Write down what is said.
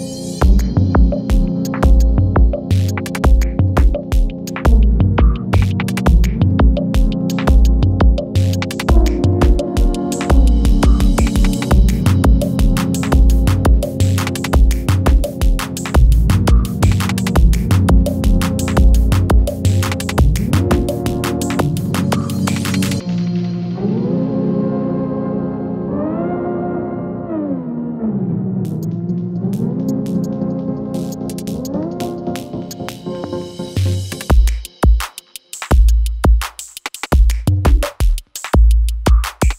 (no speech)